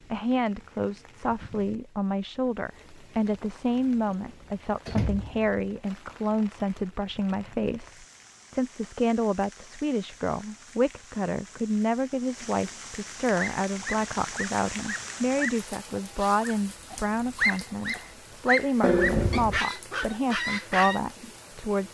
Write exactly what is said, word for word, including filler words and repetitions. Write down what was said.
A hand closed softly on my shoulder, and at the same moment I felt something hairy and cologne-scented brushing my face. Since the scandal about the Swedish girl, Wick Cutter could never get his wife to stir out of Blackhawk without him. Mary Dusak was broad and brown of countenance, slightly marked with smallpox, but handsome for all that. Towards